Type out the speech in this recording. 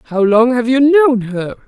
How long have you known her?